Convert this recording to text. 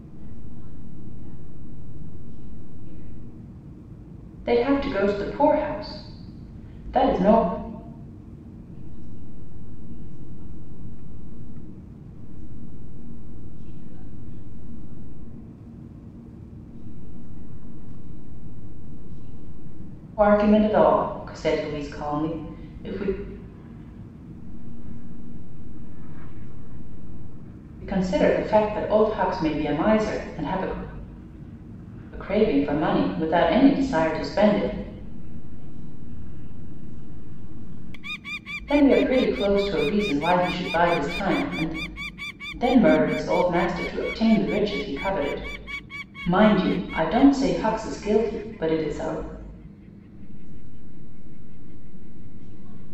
They'd have to go to the poorhouse. That is normal. No argument at all, said Louise calmly. If we consider the fact that old Hucks may be a miser and have a craving for money without any desire to spend it, then we are pretty close to a reason why he should bide his time and then murder his old master to obtain the riches he coveted. Mind you, I don't say Hucks is guilty, but it is our